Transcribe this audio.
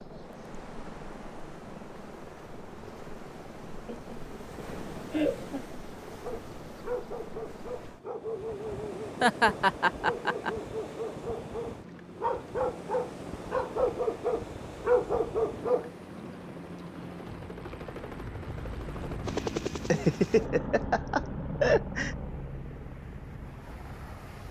(no speech)